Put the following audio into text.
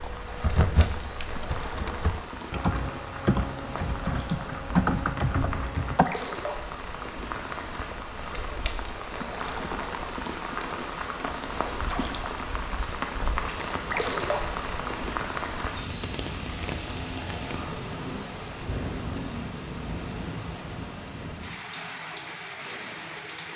(no speech)